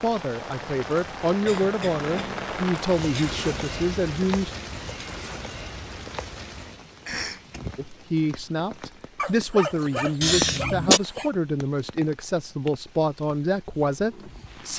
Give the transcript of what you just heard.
father, I quavered. On your word of honor, you told me whose ship this is and whom... He snapped. This was the reason you wished to have us quartered in the most inaccessible spot on deck, was it?